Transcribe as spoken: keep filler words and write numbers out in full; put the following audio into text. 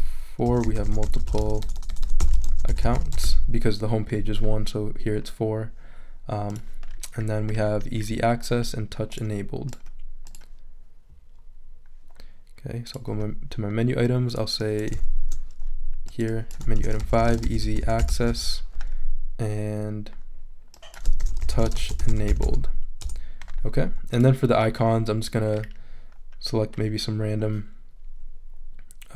four, we have multiple accounts because the home page is one, so here it's four. Um, and then we have easy access and touch enabled. Okay, so I'll go to my menu items. I'll say here, menu item five, easy access and touch enabled. Okay, and then for the icons, I'm just gonna select maybe some random